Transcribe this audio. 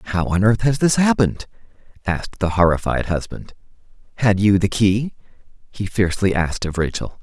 "How on earth has this happened?" asked the horrified husband. "Had you the key?" he fiercely asked of Rachel.